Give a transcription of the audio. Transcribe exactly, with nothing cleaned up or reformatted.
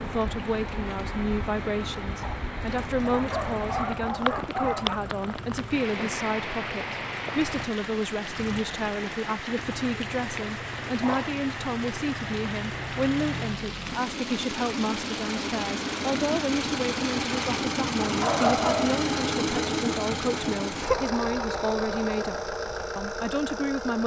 The thought of waking roused new vibrations, and after a moment's pause he began to look at the coat he had on, and to feel in his side pocket. Mr Tulliver was resting in his chair a little after the fatigue of dressing, and Maggie and Tom were seated near him, when Luke entered to ask if he should help master downstairs, although when Mr Wakem entered his office that morning he had had no intention of purchasing all coach milk. His mind was already made up. "I don't agree with my mother.